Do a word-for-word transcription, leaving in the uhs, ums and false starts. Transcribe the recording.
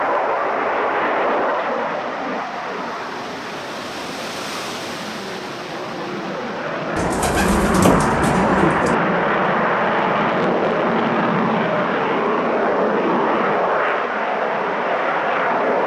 (no speech)